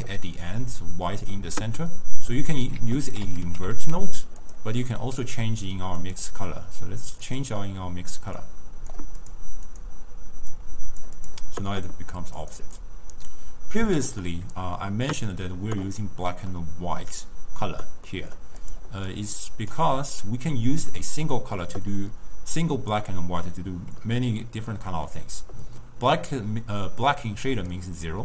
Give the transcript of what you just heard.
at the end, white in the center. So you can use a invert node, but you can also change in our mix color. So let's change in our mix color. So now it becomes opposite. Previously, I mentioned that we're using black and white color here. It's because we can use a single color to do single black and white to do many different kind of things. Black in shader means 0,